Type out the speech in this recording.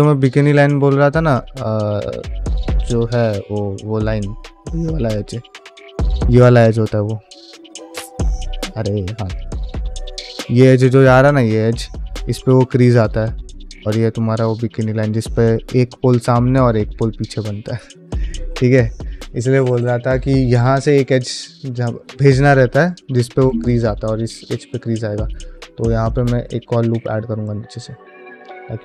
तो मैं bikini line बोल रहा था ना, जो है वो लाइन, ये वाला एज होता है वो। अरे हाँ, ये एज जो आ रहा ना, ये एज, इस पे वो क्रीज आता है, और ये तुम्हारा वो बिकिनी लाइन जिस पे एक पोल सामने और एक पोल पीछे बनता है। ठीक है, इसलिए बोल रहा था कि यहाँ से एक एज जहाँ भेजना रहता है जिस पे वो क्रीज आता है, और इस एज पे क्रीज आएगा। तो यहाँ पे मैं एक और लूप ऐड करूँगा नीचे से।